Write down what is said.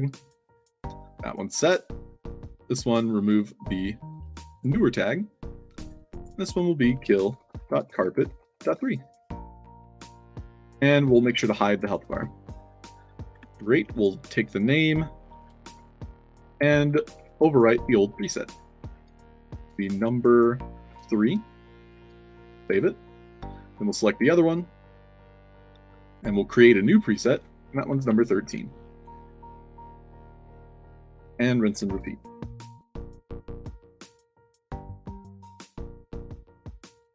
That one's set. This one, remove the newer tag. This one will be kill.carpet.3. And we'll make sure to hide the health bar. Great, we'll take the name and overwrite the old preset. The number 3. Save it. Then we'll select the other one. And we'll create a new preset. And that one's number 13. And rinse and repeat.